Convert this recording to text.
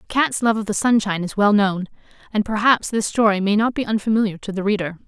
Kat's love of the sunshine is well known, and perhaps this story may not be unfamiliar to the reader.